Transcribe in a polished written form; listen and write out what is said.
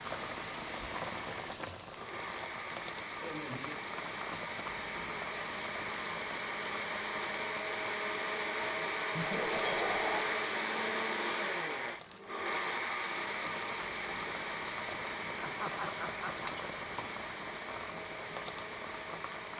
(no speech)